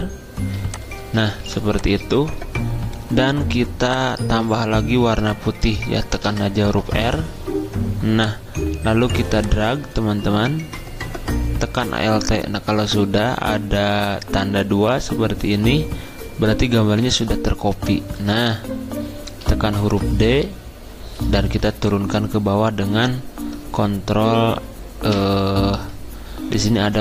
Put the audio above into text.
Nah, seperti itu. Dan kita tambah lagi warna putih ya, tekan aja huruf R. Nah, lalu kita drag teman-teman, tekan Alt. Nah, kalau sudah ada tanda 2 seperti ini, berarti gambarnya sudah tercopy. Nah, tekan huruf D dan kita turunkan ke bawah dengan kontrol. Di sini ada